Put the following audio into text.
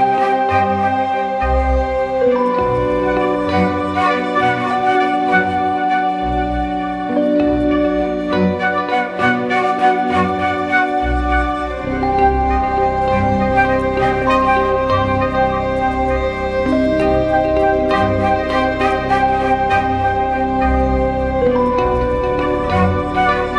(no speech)